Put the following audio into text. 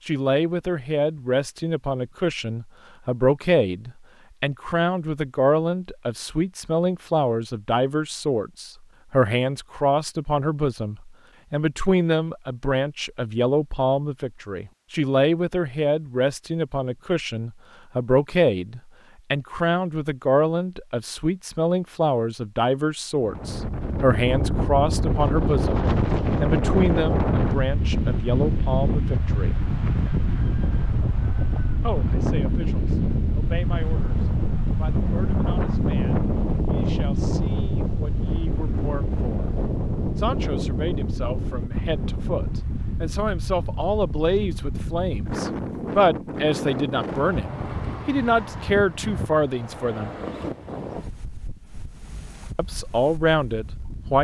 She lay with her head resting upon a cushion of brocade, and crowned with a garland of sweet-smelling flowers of divers sorts, her hands crossed upon her bosom, and between them a branch of yellow palm of victory. She lay with her head resting upon a cushion of brocade, and crowned with a garland of sweet-smelling flowers of divers sorts, her hands crossed upon her bosom, and between them a branch of yellow palm of victory. Oh, I say, officials, obey my orders. By the word of an honest man, ye shall see what ye were born for. Sancho surveyed himself from head to foot, and saw himself all ablaze with flames. But, as they did not burn him, he did not care 2 farthings for them. All round it,